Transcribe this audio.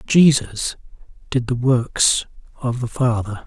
Jesus did the works of the Father.